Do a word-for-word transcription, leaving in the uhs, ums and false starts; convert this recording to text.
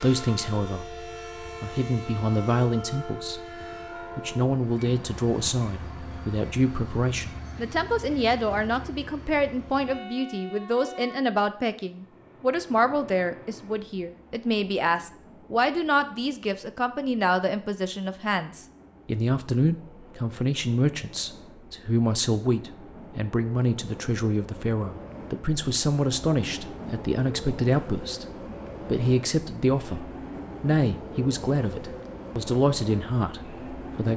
Those things, however, are hidden behind the veil in temples, which no one will dare to draw aside without due preparation. The temples in Yedo are not to be compared in point of beauty with those in and about Peking. What is marble there is wood here. It may be asked, why do not these gifts accompany now the imposition of hands? In the afternoon come Phoenician merchants, to whom I sell wheat and bring money to the treasury of the pharaoh. The prince was somewhat astonished at the unexpected outburst, but he accepted the offer. Nay, he was glad of it, was delighted in heart, for that